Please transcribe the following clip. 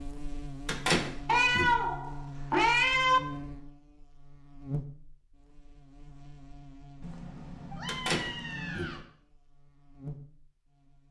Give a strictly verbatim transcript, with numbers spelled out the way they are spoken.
(no speech)